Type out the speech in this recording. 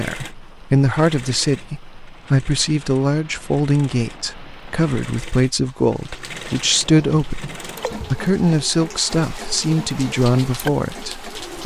there, in the heart of the city, I perceived a large folding gate, covered with plates of gold, which stood open. A curtain of silk stuff seemed to be drawn before it.